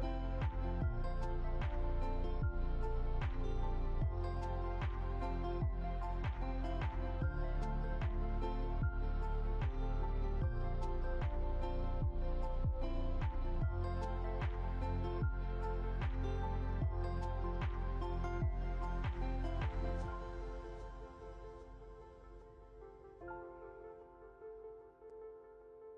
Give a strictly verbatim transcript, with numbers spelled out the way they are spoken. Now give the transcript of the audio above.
(no speech)